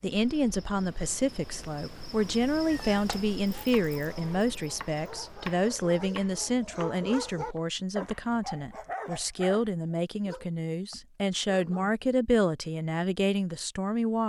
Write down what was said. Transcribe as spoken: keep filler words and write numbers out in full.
The Indians upon the Pacific Slope were generally found to be inferior in most respects to those living in the central and eastern portions of the continent, were skilled in the making of canoes, and showed marked ability in navigating the stormy waters